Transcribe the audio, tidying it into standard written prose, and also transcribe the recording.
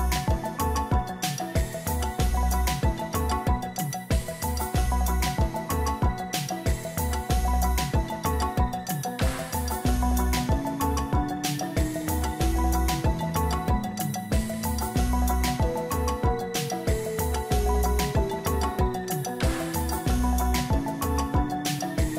(no speech)